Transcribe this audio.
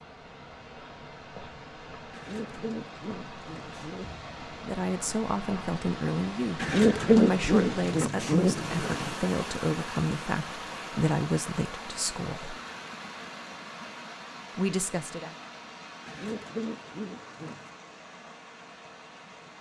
that I had so often felt in early youth, when my short legs' utmost effort failed to overcome the fact that I was late to school. We discussed it after.